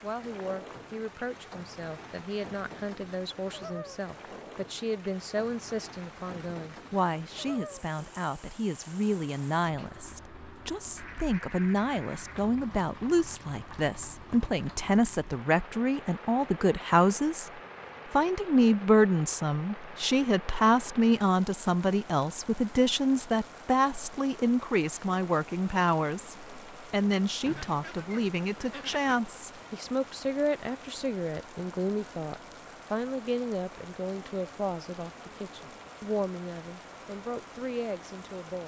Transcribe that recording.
While he worked, he reproached himself that he had not hunted those horses himself, but she had been so insistent upon going. Why, she has found out that he is really a Nihilist. Just think of a Nihilist going about loose like this, and playing tennis at the rectory and all the good houses. Finding me burdensome, she had passed me on to somebody else with additions that vastly increased my working powers. And then she talked of leaving it to chance. He smoked cigarette after cigarette in gloomy thought, finally getting up and going to a closet off the kitchen warming oven, and broke 3 eggs into a bowl.